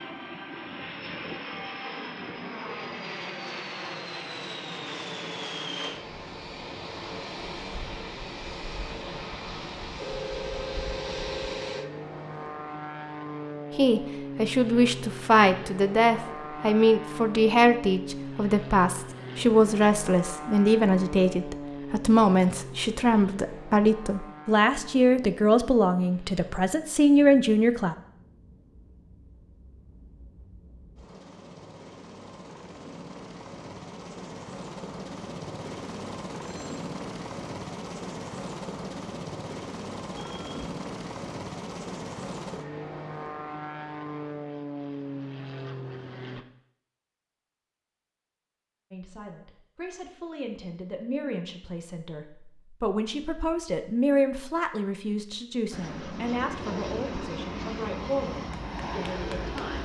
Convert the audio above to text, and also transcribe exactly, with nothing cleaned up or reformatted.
He, I should wish to fight to the death, I mean for the heritage of the past. She was restless and even agitated. At moments, she trembled a little. Last year, the girls belonging to the present senior and junior class. Silent. Grace had fully intended that Miriam should play center, but when she proposed it, Miriam flatly refused to do so and asked for her old position of right forward.